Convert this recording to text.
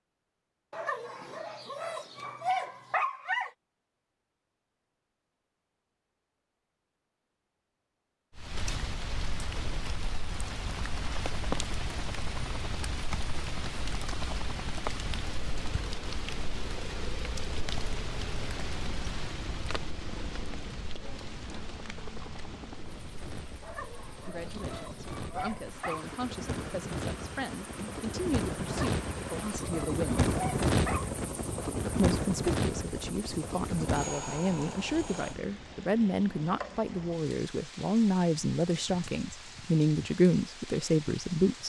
Congratulations. Veronicus, though unconscious of the presence of his friend, continued the pursuit with the velocity of the wind. The most conspicuous of the chiefs who fought in the Battle of Miami assured the writer the red men could not fight the warriors with long knives and leather stockings, meaning the dragoons with their sabers and boots.